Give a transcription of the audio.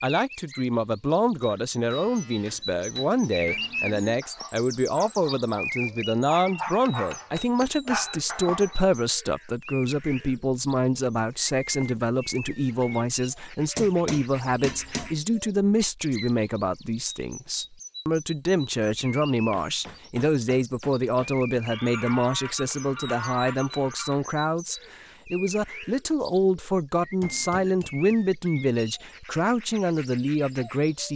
I like to dream of a blonde goddess in her own Venusberg one day, and the next I would be off over the mountains with an armed Brunhild. I think much of this distorted perverse stuff that grows up in people's minds about sex and develops into evil vices and still more evil habits is due to the mystery we make about these things. To Dymchurch in Romney Marsh. In those days before the automobile had made the marsh accessible to the Hyde and crowds, it was a little old, forgotten, silent, wind-bitten village crouching under the lee of the great sea